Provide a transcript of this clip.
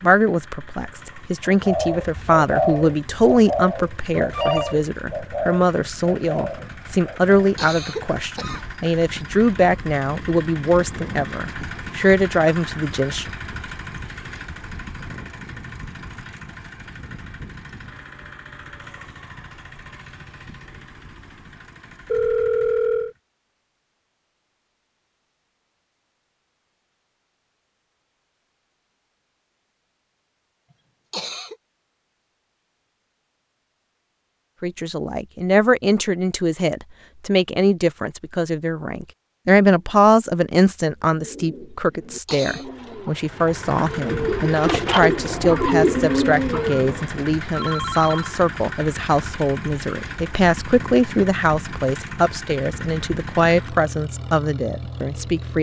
Margaret was perplexed. His drinking tea with her father, who would be totally unprepared for his visitor, her mother so ill, seemed utterly out of the question, and yet if she drew back now, it would be worse than ever, sure to drive him to the dish. Creatures alike. It never entered into his head to make any difference because of their rank. There had been a pause of an instant on the steep, crooked stair when she first saw him, and now she tried to steal past his abstracted gaze and to leave him in the solemn circle of his household misery. They passed quickly through the house place, upstairs, and into the quiet presence of the dead, and speak freely.